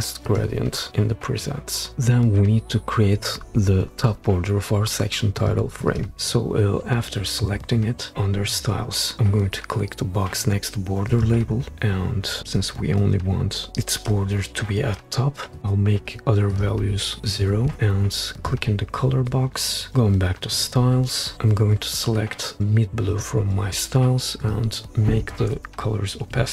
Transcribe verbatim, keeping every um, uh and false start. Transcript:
gradient in the presets. Then we need to create the top border of our section title frame. So uh, after selecting it, under styles, I'm going to click the box next to border label, and since we only want its border to be at top, I'll make other values zero and click in the color box. Going back to styles, I'm going to select mid blue from my styles and make the colors opacity